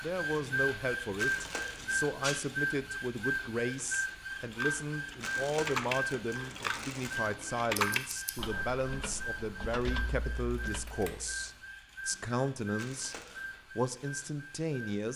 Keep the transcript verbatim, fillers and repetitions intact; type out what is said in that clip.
There was no help for it, so I submitted with good grace and listened in all the martyrdom of dignified silence to the balance of that very capital discourse. His countenance was instantaneous